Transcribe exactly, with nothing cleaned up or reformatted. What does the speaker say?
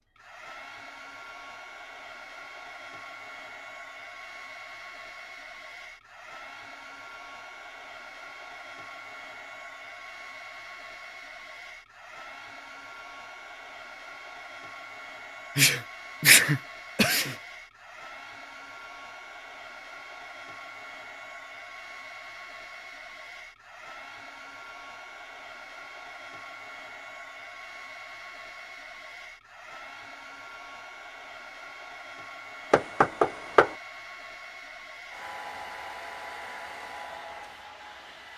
(no speech)